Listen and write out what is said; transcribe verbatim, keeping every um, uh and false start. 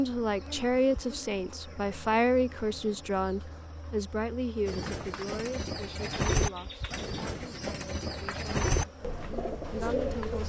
Like chariots of saints, by fiery coursers drawn, as brightly hued as if the glorious Krishna tender locks of thousands fair and beautiful men, and on the temples